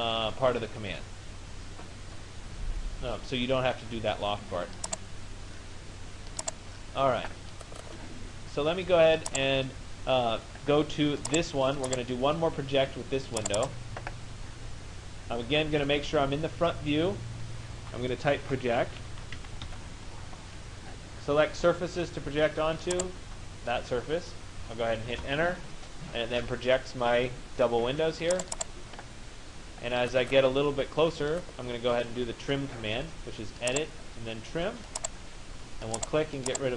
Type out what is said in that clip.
part of the command. No, so you don't have to do that lock part. Alright. So let me go ahead and go to this one. We're going to do one more project with this window. I'm again going to make sure I'm in the front view. I'm going to type project. Select surfaces to project onto, that surface. I'll go ahead and hit enter, and it then projects my double windows here. And as I get a little bit closer, I'm going to go ahead and do the trim command, which is edit and then trim. And we'll click and get rid of